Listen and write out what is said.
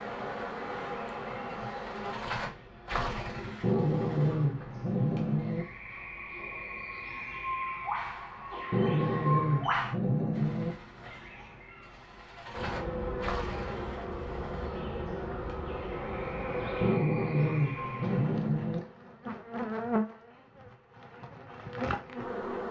(no speech)